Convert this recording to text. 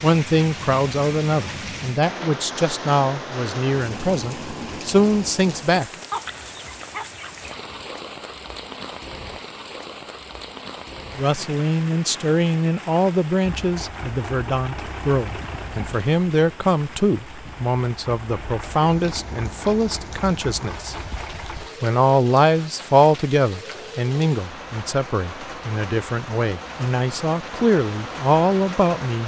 One thing crowds out another, and that which just now was near and present soon sinks back. Rustling and stirring in all the branches of the verdant grove. And for him there come, too, moments of the profoundest and fullest consciousness, when all lives fall together and mingle and separate in a different way. And I saw clearly all about me